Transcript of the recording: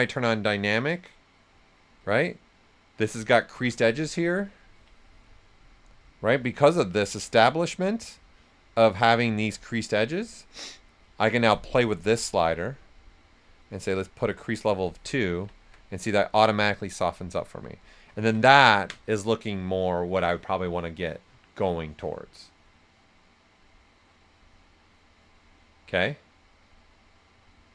I turn on dynamic, right? This has got creased edges here, right? Because of this establishment of having these creased edges, I can now play with this slider and say, let's put a crease level of 2, and see that automatically softens up for me. And then that is looking more what I would probably want to get going towards. Okay?